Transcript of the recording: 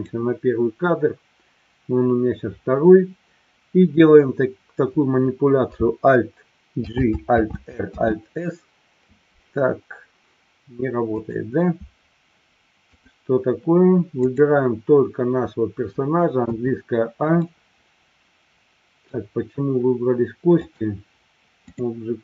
На первый кадр, он у меня сейчас второй, и делаем такую манипуляцию Alt-G, Alt-R, Alt-S. Так, не работает, да? Что такое? Выбираем только нашего персонажа, английское А. Так, почему выбрались кости? Object